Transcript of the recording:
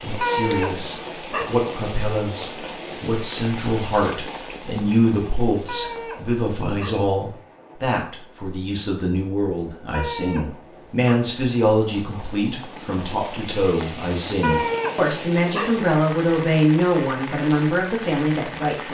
What's serious? What propels? What central heart, and you the pulse, vivifies all? That, for the use of the new world, I sing. Man's physiology complete, from top to toe, I sing. Of course, the magic umbrella would obey no one but a member of the family that rightfully